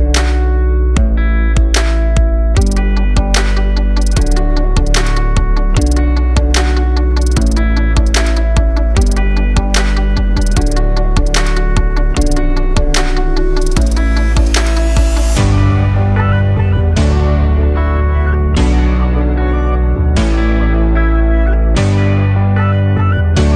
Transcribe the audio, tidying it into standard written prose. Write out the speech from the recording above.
(no speech)